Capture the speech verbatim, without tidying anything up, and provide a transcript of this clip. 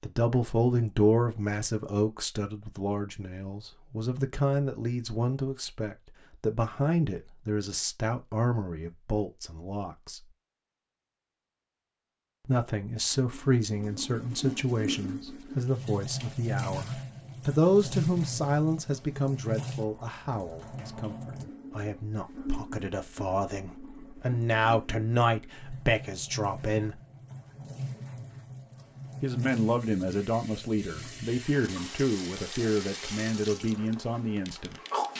The double folding door of massive oak studded with large nails was of the kind that leads one to expect that behind it there is a stout armoury of bolts and locks. Nothing is so freezing in certain situations as the voice of the hour. To those to whom silence has become dreadful, a howl is comfort. I have not pocketed a farthing, and now tonight beggars drop in. His men loved him as a dauntless leader. They feared him, too, with a fear that commanded obedience on the instant.